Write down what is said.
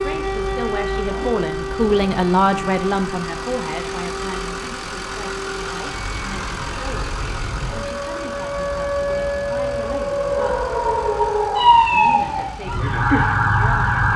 Grace was still where she had fallen, cooling a large red lump on her forehead by applying a